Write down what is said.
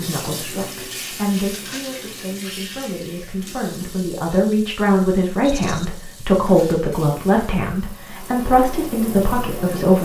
knuckles struck, and this time was the same his infirmity is confirmed when the other reached round with his right hand, took hold of the gloved left hand, and thrust it into the pocket of his overcoat.